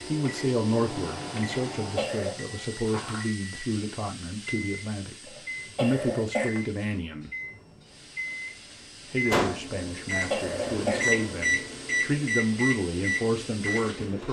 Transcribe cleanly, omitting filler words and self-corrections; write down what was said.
he would sail northward in search of the strait that was supposed to lead through the continent to the Atlantic, the mythical Strait of Anian. Hated their Spanish masters who enslaved them, treated them brutally, and forced them to work in the